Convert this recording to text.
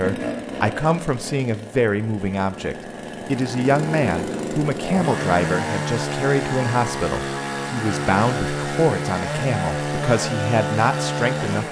I come from seeing a very moving object. It is a young man whom a camel driver had just carried to a hospital. He was bound with cords on a camel because he had not strength enough